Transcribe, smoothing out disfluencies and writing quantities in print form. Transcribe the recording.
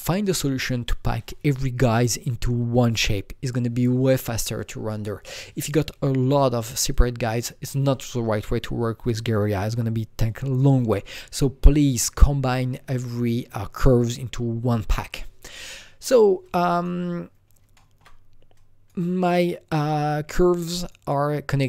find a solution to pack every guise into one shape. It's going to be way faster to render. If you got a lot of separate guides, it's not the right way to work with Guerrilla. It's going to take a long way. So please combine every curves into one pack. So my curves are connected